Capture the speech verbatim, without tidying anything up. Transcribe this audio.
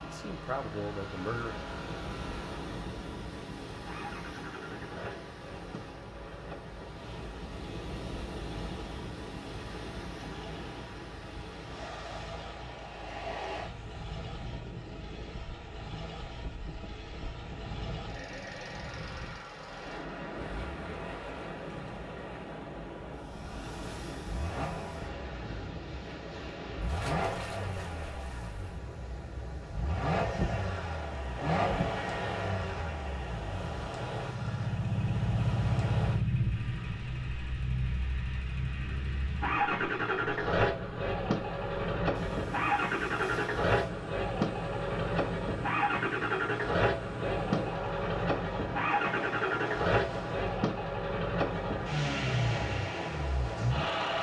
It seemed probable that the murder